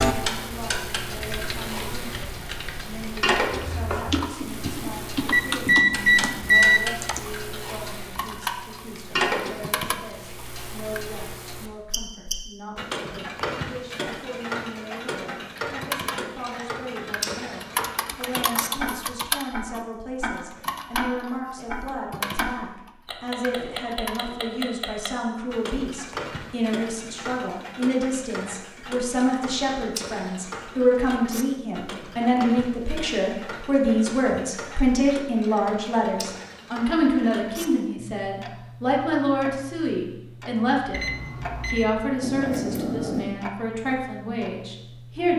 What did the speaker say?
Several places, and there were marks of blood on its back, as if it had been roughly used by some cruel beast in a recent struggle. In the distance were some of the shepherd's friends who were coming to meet him, and underneath the picture were these words, printed in large letters. "I'm coming to another kingdom," he said, "like my lord Tsui," and left it. He offered his services to this man for a trifling wage. "Here,